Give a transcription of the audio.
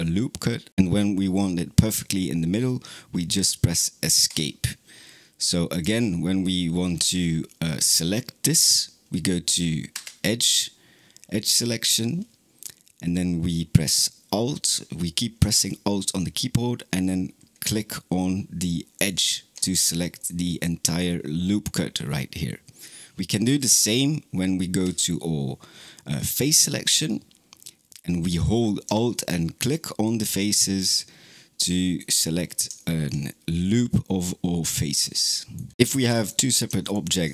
a loop cut, and when we want it perfectly in the middle, we just press escape. So again, when we want to select this, we go to edge selection, and then we press Alt. We keep pressing Alt on the keyboard and then click on the edge to select the entire loop cut right here. We can do the same when we go to our face selection, and we hold Alt and click on the faces to select a loop of all faces. If we have two separate objects